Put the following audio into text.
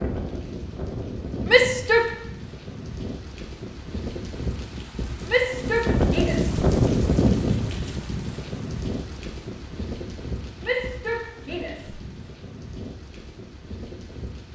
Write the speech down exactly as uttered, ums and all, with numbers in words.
Mister Mister Penis. Mister Penis.